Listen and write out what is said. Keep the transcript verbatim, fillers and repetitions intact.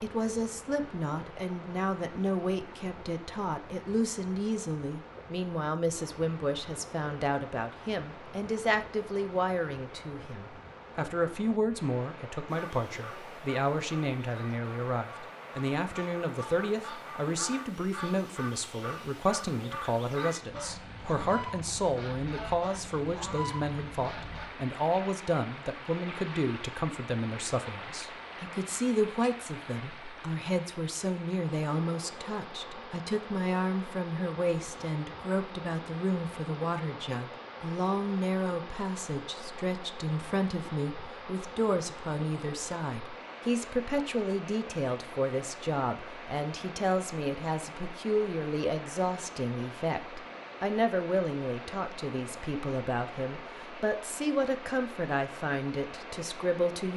It was a slip knot, and now that no weight kept it taut, it loosened easily. Meanwhile, Missus Wimbush has found out about him and is actively wiring to him. After a few words more, I took my departure, the hour she named having nearly arrived. In the afternoon of the thirtieth, I received a brief note from Miss Fuller requesting me to call at her residence. Her heart and soul were in the cause for which those men had fought, and all was done that woman could do to comfort them in their sufferings. I could see the whites of them. Our heads were so near they almost touched. I took my arm from her waist and groped about the room for the water jug. A long, narrow passage stretched in front of me, with doors upon either side. He's perpetually detailed for this job, and he tells me it has a peculiarly exhausting effect. I never willingly talk to these people about him, but see what a comfort I find it to scribble to